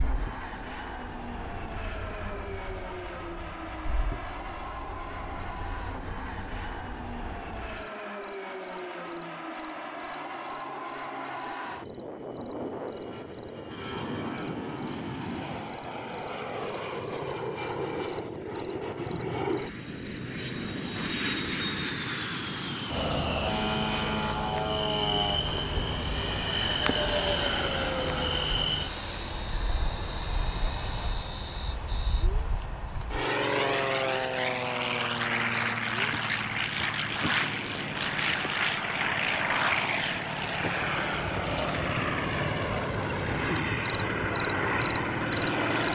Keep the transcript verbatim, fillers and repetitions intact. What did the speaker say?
(no speech)